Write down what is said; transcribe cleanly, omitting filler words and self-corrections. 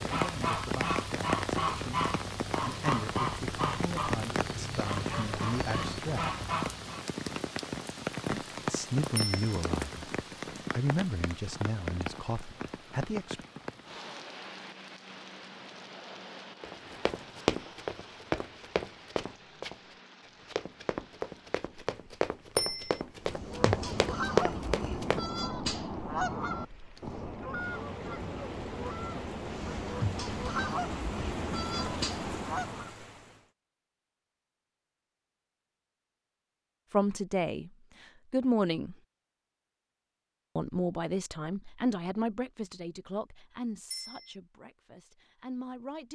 Sniveling knew a lot. I remember him just now in his coffin. Had the From today. Good morning. Want more by this time, and I had my breakfast at 8 o'clock, and such a breakfast, and my right